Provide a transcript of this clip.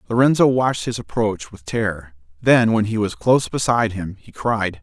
Lorenzo watched his approach with terror. Then, when he was close beside him, he cried,